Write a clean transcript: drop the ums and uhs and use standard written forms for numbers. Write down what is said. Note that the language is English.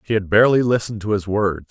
He had barely listened to his words